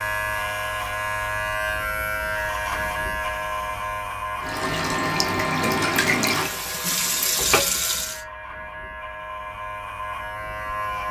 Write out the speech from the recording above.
(no speech)